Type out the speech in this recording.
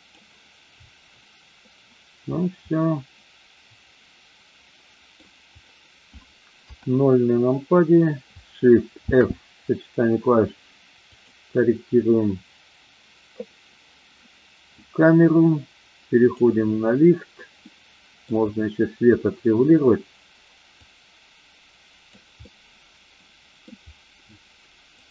Ну все. Ноль на нампаде. Shift F. Сочетание клавиш. Корректируем камеру. Переходим на лифт. Можно еще свет отрегулировать.